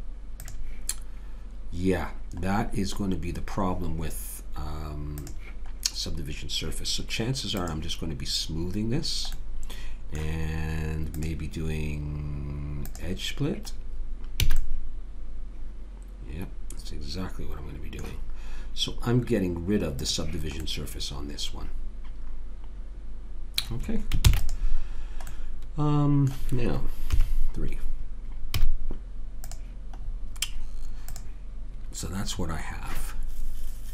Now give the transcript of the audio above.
Yeah, that is going to be the problem with subdivision surface. So chances are I'm just going to be smoothing this and maybe doing edge split. Yep, that's exactly what I'm going to be doing. So I'm getting rid of the subdivision surface on this one. Okay. Now 3. So that's what I have.